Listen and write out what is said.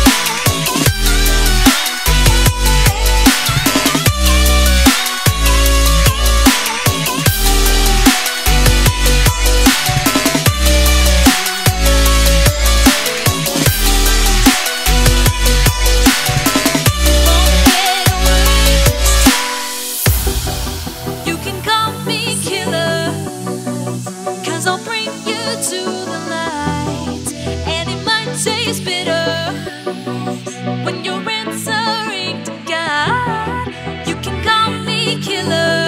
When you're answering to God, you can call me killer.